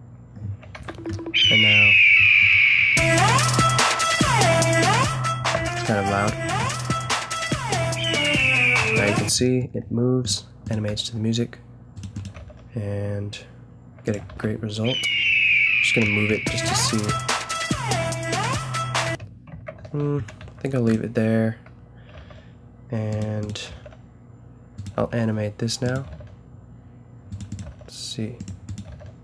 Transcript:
And now it's kind of loud. Now you can see it moves, animates to the music, and get a great result. I'm just gonna move it just to see. I think I'll leave it there, and I'll animate this now. Let's see.